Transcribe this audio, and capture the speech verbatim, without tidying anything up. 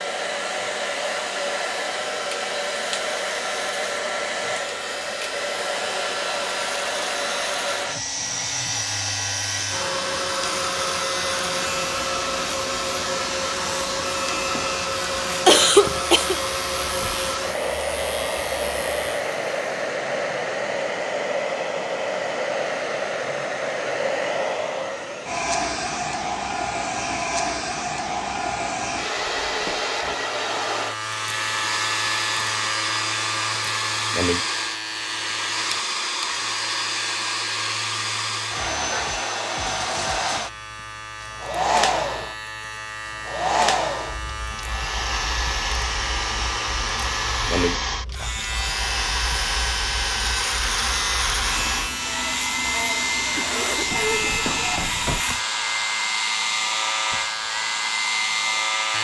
Lamig. Lamig.